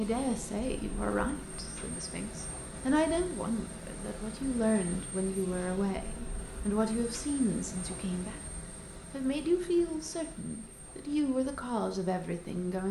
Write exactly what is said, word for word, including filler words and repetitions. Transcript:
I dare say you are right, said the Sphinx, and I don't wonder that what you learned when you were away, and what you have seen since you came back, have made you feel certain that you were the cause of everything going